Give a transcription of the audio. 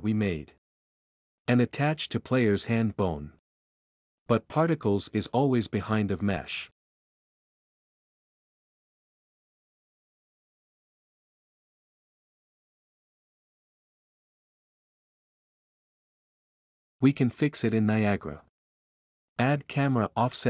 we made. And attached to player's hand bone. But particles is always behind of mesh. We can fix it in Niagara. Add camera offset.